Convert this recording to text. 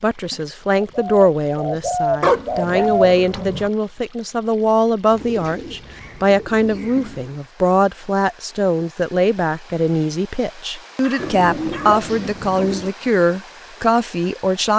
Buttresses flank the doorway on this side, dying away into the general thickness of the wall above the arch by a kind of roofing of broad, flat stones that lay back at an easy pitch. The suited cap offered the callers liqueur, coffee, or chocolate.